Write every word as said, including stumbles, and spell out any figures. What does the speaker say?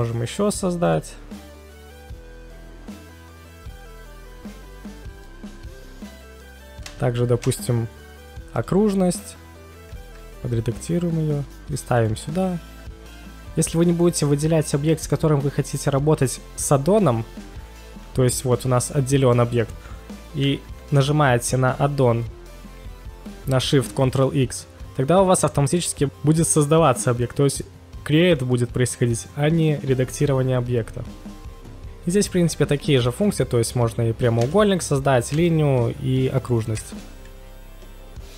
Можем еще создать. Также, допустим, окружность. Подредактируем ее и ставим сюда. Если вы не будете выделять объект, с которым вы хотите работать с аддоном, то есть вот у нас отделен объект, и нажимаете на аддон, на Shift контрол икс, тогда у вас автоматически будет создаваться объект, то есть create будет происходить, а не редактирование объекта. И здесь, в принципе, такие же функции, то есть можно и прямоугольник создать, линию и окружность.